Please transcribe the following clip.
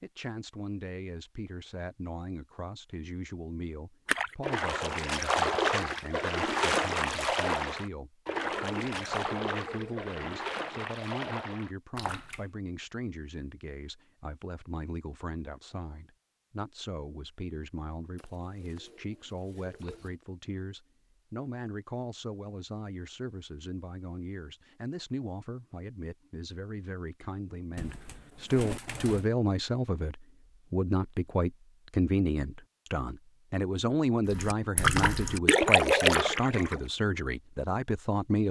It chanced one day, as Peter sat gnawing a crust, his usual meal, Paul bustled in to have a chat and grasped the hand with friendly zeal. "I knew," said he, "your frugal ways, so that I might not wound your pride by bringing strangers in to gaze, I've left my legal friend outside." "Not so," was Peter's mild reply, his cheeks all wet with grateful tears. "No man recalls so well as I your services in bygone years, and this new offer, I admit, is very, very kindly meant. Still, to avail myself of it would not be quite convenient." Done. And it was only when the driver had mounted to his place and was starting for the surgery that I bethought me